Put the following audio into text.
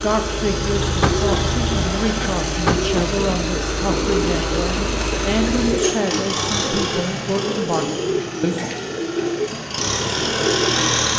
Dark figures crossing and recrossing each other on this costly network, and in the shadows some people were embarking.